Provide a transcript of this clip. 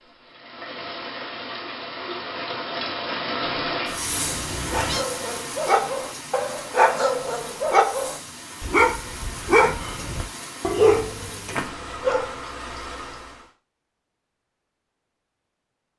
(no speech)